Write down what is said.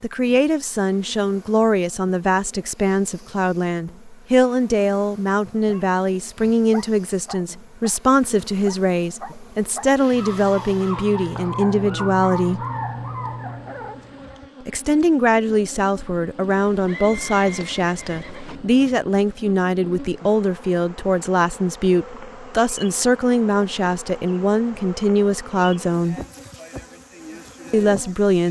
The creative sun shone glorious on the vast expanse of cloudland, hill and dale, mountain and valley springing into existence, responsive to his rays, and steadily developing in beauty and individuality. Extending gradually southward around on both sides of Shasta, these at length united with the older field towards Lassen's Butte, thus encircling Mount Shasta in one continuous cloud zone. Less brilliant